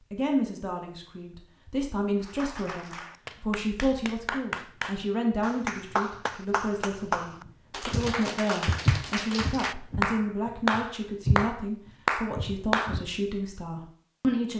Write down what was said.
Again Mrs. Darling screamed, this time in distress for him, for she thought he was killed, and she ran down into the street to look for his little body. But it was not there, and she looked up, and in the black night she could see nothing but what she thought was a shooting star. He